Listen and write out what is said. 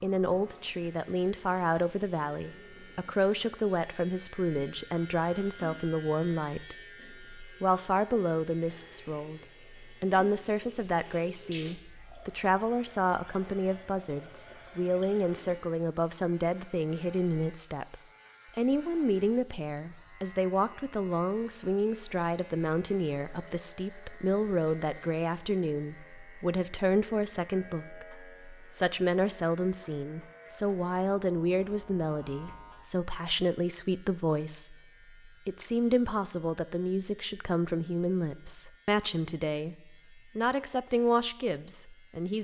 In an old tree that leaned far out over the valley, a crow shook the wet from his plumage and dried himself in the warm light, while far below the mists rolled, and on the surface of that gray sea the traveler saw a company of buzzards wheeling and circling above some dead thing hidden in its depth. Anyone meeting the pair, as they walked with the long, swinging stride of the mountaineer up the steep mill road that gray afternoon, would have turned for a second look. Such men are seldom seen, so wild and weird was the melody, so passionately sweet the voice. It seemed impossible that the music should come from human lips. Match him today, not excepting Wash Gibbs, and he's